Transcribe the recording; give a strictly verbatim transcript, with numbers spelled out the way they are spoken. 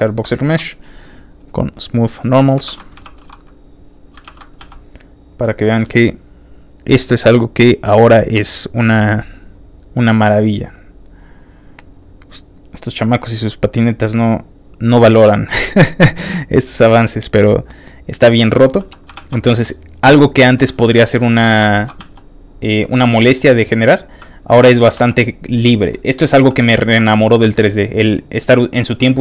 Airboxer Mesh con Smooth Normals, para que vean que esto es algo que ahora es una, una maravilla. Estos chamacos y sus patinetas no, no valoran estos avances, pero está bien roto. Entonces algo que antes podría ser una, eh, una molestia de generar, ahora es bastante libre. Esto es algo que me reenamoró del tres D, el estar en su tiempo